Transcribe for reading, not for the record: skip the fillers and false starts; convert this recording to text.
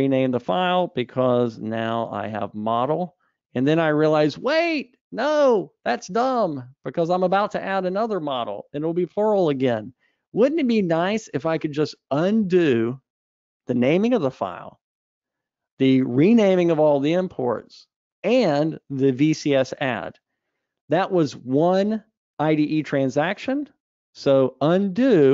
rename the file because now I have model. And then I realize, wait, no, that's dumb because I'm about to add another model and it'll be plural again. Wouldn't it be nice if I could just undo the naming of the file, the renaming of all the imports, and the VCS add? That was one IDE transaction. So undo